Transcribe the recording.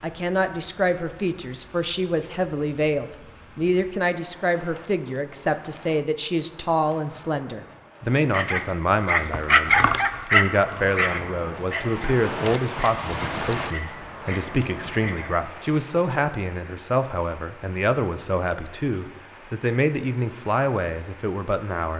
I cannot describe her features, for she was heavily veiled. Neither can I describe her figure, except to say that she is tall and slender. The main object on my mind, I remember, when we got fairly on the road, was to appear as old as possible to the coachman, and to speak extremely gruff. She was so happy in it herself, however, and the other was so happy too, that they made the evening fly away as if it were but an hour.